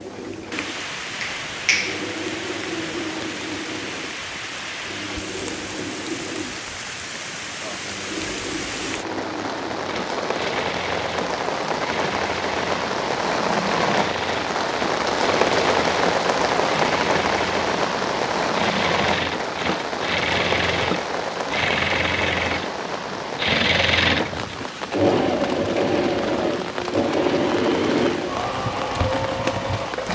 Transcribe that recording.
(no speech)